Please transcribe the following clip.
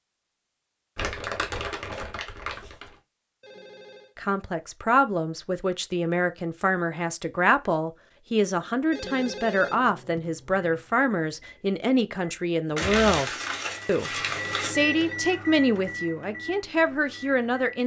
Complex problems with which the American farmer has to grapple, he is 100 times better off than his brother farmers in any country in the world. Sadie, take Minnie with you. I can't have her here another